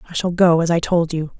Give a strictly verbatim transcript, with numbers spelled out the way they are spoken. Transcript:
I shall go as I told you.